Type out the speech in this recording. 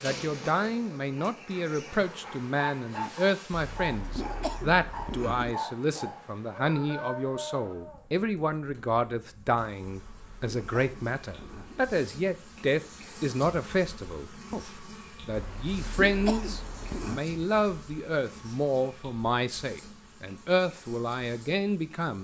That your dying may not be a reproach to man and the earth, my friends, that do I solicit from the honey of your soul. Every one regardeth dying as a great matter, but as yet death is not a festival. That ye, friends, may love the earth more for my sake, and earth will I again become,